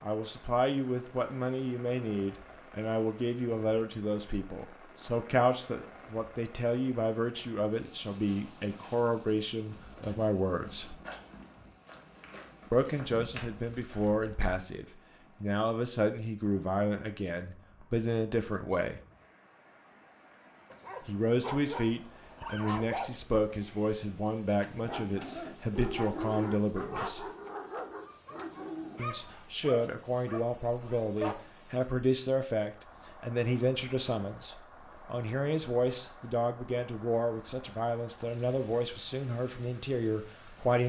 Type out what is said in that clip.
I will supply you with what money you may need, and I will give you a letter to those people. So couch that what they tell you by virtue of it shall be a corroboration of my words. Brooke and Joseph had been before impassive. Now of a sudden he grew violent again, but in a different way. He rose to his feet, and when next he spoke, his voice had won back much of its habitual calm deliberateness. Should, according to all probability, have produced their effect, and then he ventured a summons. On hearing his voice, the dog began to roar with such violence that another voice was soon heard from the interior, quite